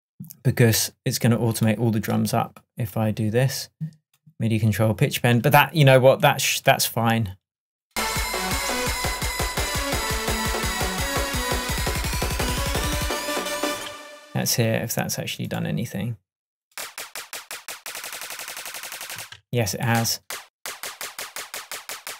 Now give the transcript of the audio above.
because it's going to automate all the drums up if I do this. MIDI control pitch bend, but that, you know what, that's fine. Let's hear if that's actually done anything. Yes, it has.